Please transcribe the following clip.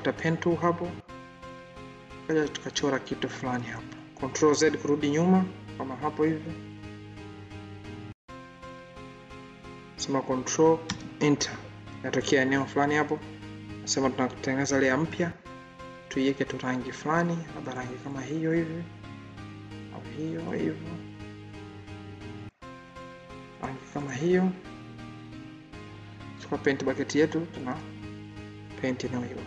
pen tool hapo, kaja tukachora kitu fulani hapo. Control Z kurudi nyuma kama hapo hivi. Sema control enter. Natokea eneo fulani hapo. Sema tunatengeneza layer mpya. Tuiweke tu rangi fulani, labda rangi kama hiyo hivi. Au hiyo hivyo. Rangi kama hiyo. Kwa paint bucket yetu tuna paint eneo hilo.